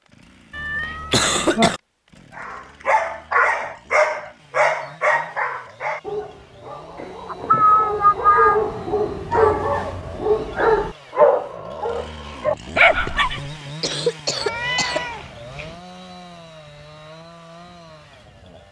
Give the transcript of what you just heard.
(no speech)